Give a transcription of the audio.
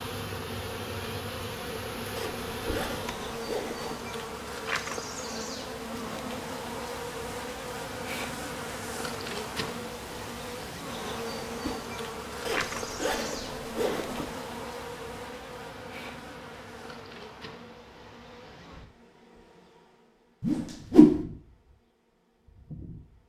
(no speech)